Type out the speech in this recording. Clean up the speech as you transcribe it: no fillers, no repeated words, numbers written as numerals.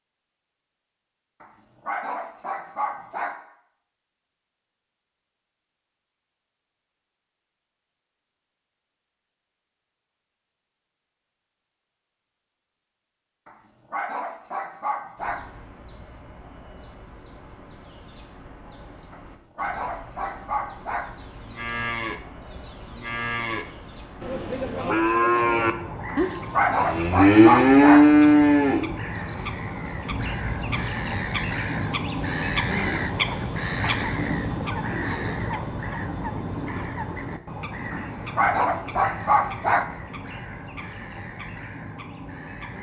(no speech)